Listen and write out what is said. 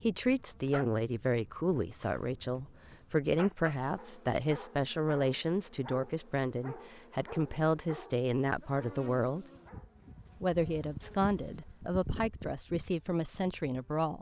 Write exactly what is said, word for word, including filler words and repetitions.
He treats the young lady very coolly, thought Rachel, forgetting perhaps that his special relations to Dorcas Brandon had compelled his stay in that part of the world. Whether he had absconded of a pike thrust received from a sentry in a brawl,